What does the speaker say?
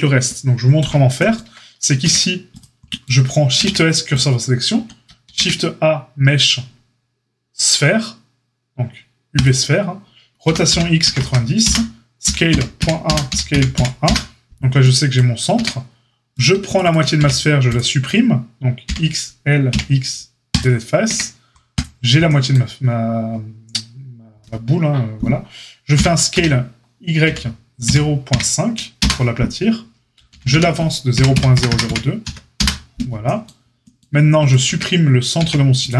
le reste. Donc je vous montre comment faire. C'est qu'ici, je prends Shift-S, curseur de sélection, Shift-A, Mesh, Sphère, donc UV Sphère, rotation X 90, Scale.1, Scale.1. Donc là, je sais que j'ai mon centre. Je prends la moitié de ma sphère, je la supprime. Donc X, L, X, j'efface. J'ai la moitié de ma boule, hein, voilà. Je fais un scale Y 0.5 pour l'aplatir. Je l'avance de 0.002. Voilà. Maintenant, je supprime le centre de mon cylindre.